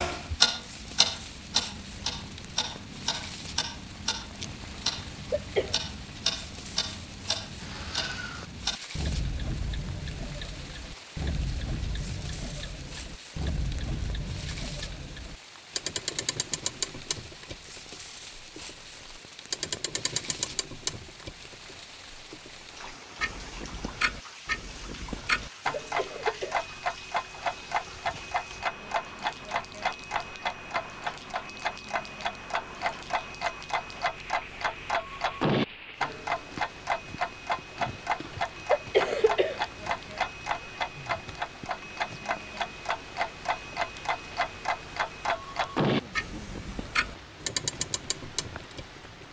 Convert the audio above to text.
(no speech)